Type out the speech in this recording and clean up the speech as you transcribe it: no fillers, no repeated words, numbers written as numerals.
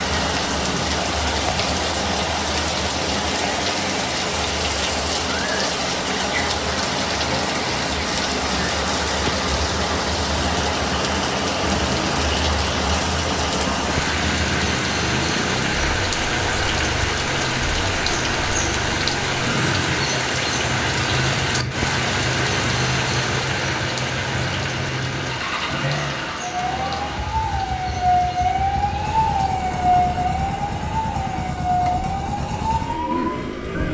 (no speech)